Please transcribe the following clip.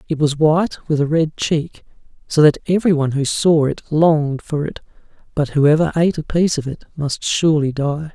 It was white with a red cheek, so that everyone who saw it longed for it, but whoever ate a piece of it must surely die.